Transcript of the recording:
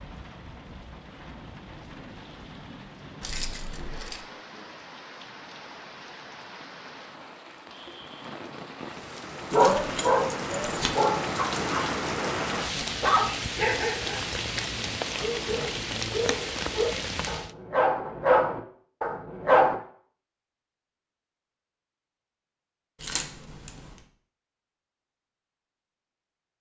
(no speech)